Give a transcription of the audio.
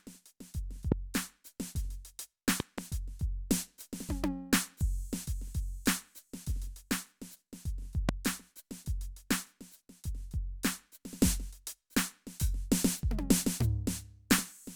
(no speech)